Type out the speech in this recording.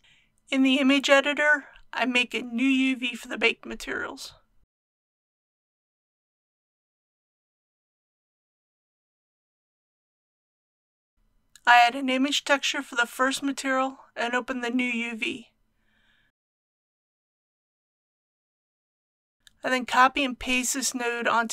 In the image editor, I make a new UV for the baked materials. I add an image texture for the first material and open the new UV. I then copy and paste this node onto